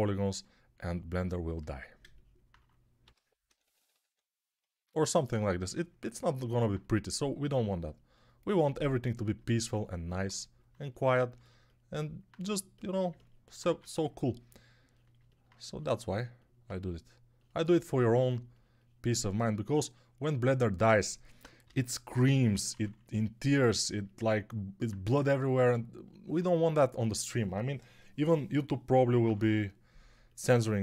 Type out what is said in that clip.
polygons and Blender will die. Or something like this. It's not gonna be pretty, so we don't want that. We want everything to be peaceful and nice and quiet and just, you know, so cool. So that's why I do it. I do it for your own peace of mind, because when Blender dies, it screams, it in tears, it's blood everywhere, and we don't want that on the stream. I mean, even YouTube probably will be censoring